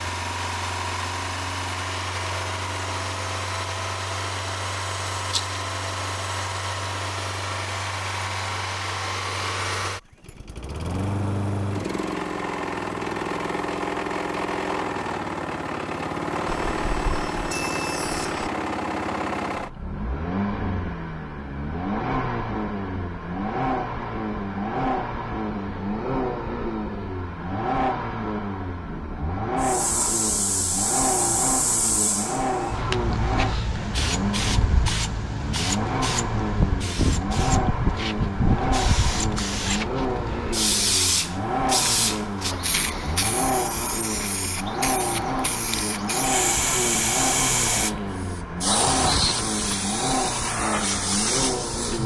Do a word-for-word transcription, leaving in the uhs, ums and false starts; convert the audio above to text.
(no speech)